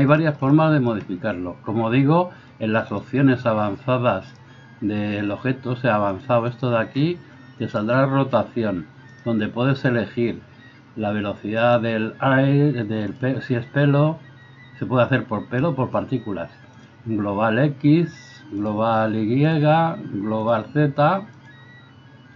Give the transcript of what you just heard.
Hay varias formas de modificarlo. Como digo, en las opciones avanzadas del objeto se ha avanzado esto de aquí, te saldrá rotación, donde puedes elegir la velocidad del aire, si es pelo, se puede hacer por pelo o por partículas. Global X, global Y, global Z,